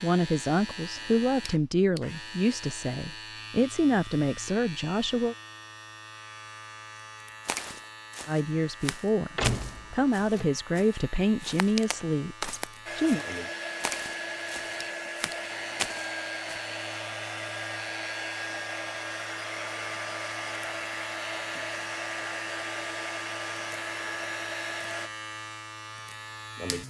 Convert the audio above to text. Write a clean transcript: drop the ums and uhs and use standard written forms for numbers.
One of his uncles, who loved him dearly, used to say, "It's enough to make Sir Joshua 5 years before come out of his grave to paint Jimmy asleep." Jimmy. Let me